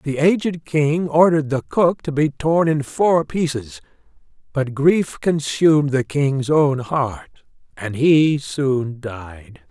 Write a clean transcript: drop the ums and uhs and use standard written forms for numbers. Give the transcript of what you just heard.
The aged king ordered the cook to be torn in 4 pieces, but grief consumed the king's own heart, and he soon died.